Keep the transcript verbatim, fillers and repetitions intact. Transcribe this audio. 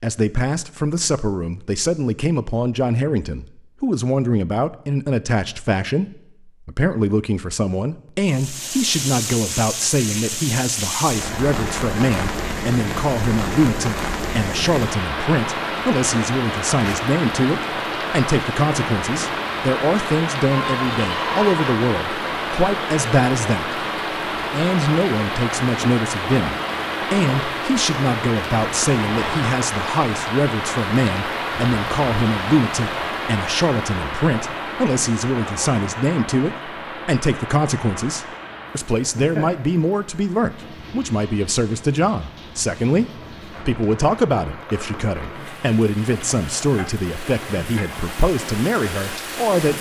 As they passed from the supper room, they suddenly came upon John Harrington, who was wandering about in an unattached fashion, apparently looking for someone. And he should not go about saying that he has the highest reverence for a man and then call him a lunatic and a charlatan in print, unless he's willing to sign his name to it and take the consequences. There are things done every day, all over the world, quite as bad as that, and no one takes much notice of them. And he should not go about saying that he has the highest reverence for a man and then call him a lunatic and a charlatan in print, unless he's willing to sign his name to it and take the consequences. First place, there might be more to be learnt, which might be of service to John. Secondly, people would talk about it if she cut him, and would invent some story to the effect that he had proposed to marry her, or that